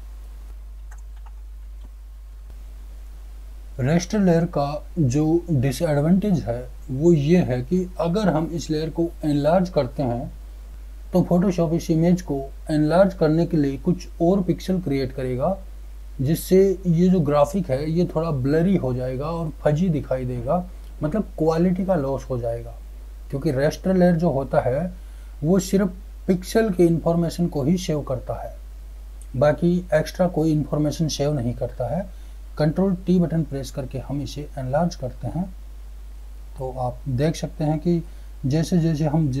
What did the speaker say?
Rest layer का जो disadvantage है वो ये है कि अगर हम इस लेयर को एनलार्ज करते हैं तो फोटोशॉप इस इमेज को एनलार्ज करने के लिए कुछ और पिक्सल क्रिएट करेगा, जिससे ये जो ग्राफिक है ये थोड़ा ब्लरी हो जाएगा और फजी दिखाई देगा, मतलब क्वालिटी का लॉस हो जाएगा। क्योंकि रेस्टर लेयर जो होता है वो सिर्फ पिक्सल के इंफॉर्मेशन को ही सेव करता है, बाकी एक्स्ट्रा कोई इंफॉर्मेशन सेव नहीं करता है। कंट्रोल T बटन प्रेस करके हम इसे एनलार्ज करते हैं तो आप देख सकते हैं कि जैसे जैसे हम